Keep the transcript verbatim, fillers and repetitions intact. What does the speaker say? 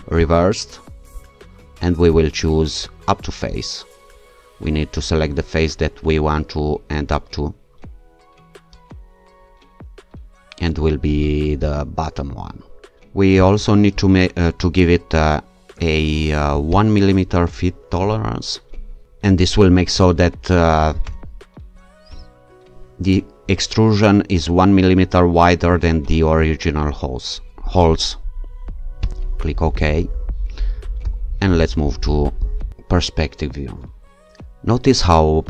reversed, and we will choose up to face. We need to select the face that we want to end up to, and will be the bottom one. We also need to make uh, to give it uh, a uh, one millimeter fit tolerance, and this will make so that uh, the extrusion is one millimeter wider than the original holes. holes. Click OK, and let's move to perspective view. Notice how